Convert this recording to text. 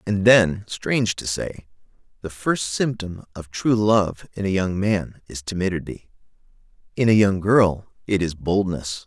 And then, strange to say, the first symptom of true love in a young man is timidity. In a young girl, it is boldness.